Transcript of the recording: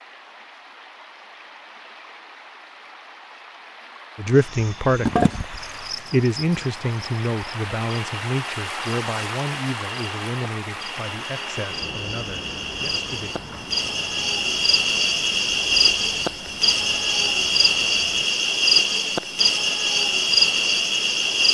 The drifting particles. It is interesting to note the balance of nature, whereby one evil is eliminated by the excess of another. Yesterday.